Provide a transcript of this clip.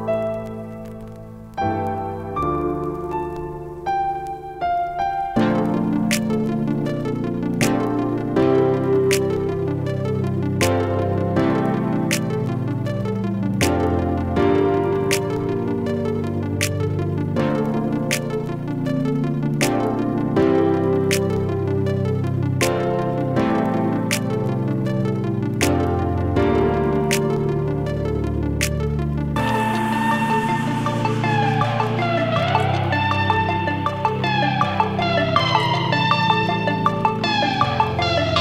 (no speech)